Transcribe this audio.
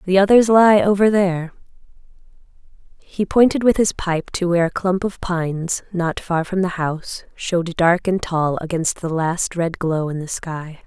The others lie over there." He pointed with his pipe to where a clump of pines, not far from the house, showed dark and tall against the last red glow in the sky.